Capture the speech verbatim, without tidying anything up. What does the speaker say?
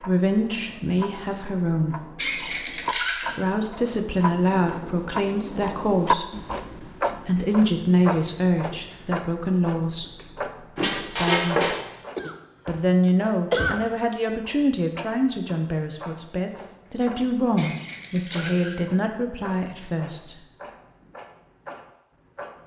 Revenge may have her own. Roused discipline aloud proclaims their cause, and injured navies urge their broken laws. But then, you know, I never had the opportunity of trying Sir John Beresford's bets. Did I do wrong? Mister Hale did not reply at first.